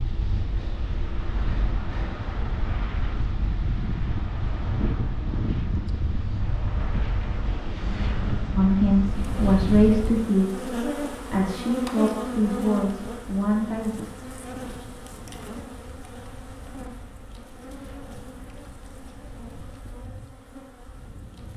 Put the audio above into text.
On him was raised to feed, as she walked his voice one by one.